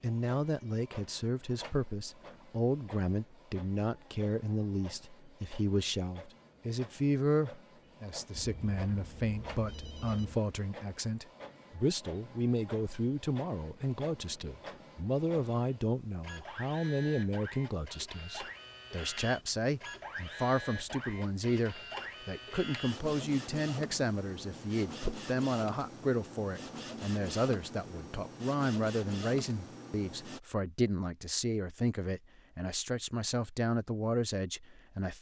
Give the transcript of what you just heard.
And now that lake had served his purpose, old Grammont did not care in the least if he was shelved. "Is it fever?" asked the sick man in a faint but unfaltering accent. "Bristol we may go through tomorrow, and Gloucester. Mother of I don't know how many American Gloucesters." "There's chaps, eh? And far from stupid ones either, that couldn't compose you 10 hexameters if ye'd put them on a hot griddle for it. And there's others that would talk rhyme rather than raisin leaves, for I didn't like to see or think of it, and I stretched myself down at the water's edge, and I